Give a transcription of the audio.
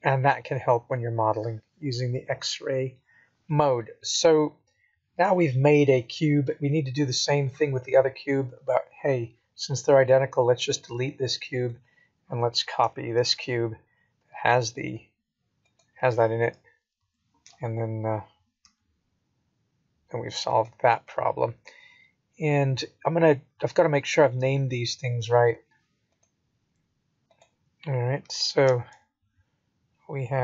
And that can help when you're modeling using the X-ray mode. So now we've made a cube. We need to do the same thing with the other cube, but hey, since they're identical, let's just delete this cube and let's copy this cube that has that in it. And then we've solved that problem. And I've got to make sure I've named these things right. All right, so we have